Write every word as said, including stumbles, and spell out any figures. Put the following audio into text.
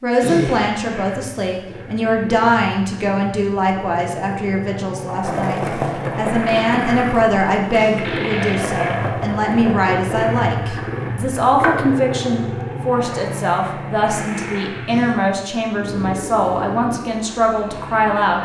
Rose and Blanche are both asleep, and you are dying to go and do likewise after your vigils last night. As a man and a brother, I beg you do so, and let me ride as I like. This awful conviction forced itself thus into the innermost chambers of my soul. I once again struggled to cry aloud,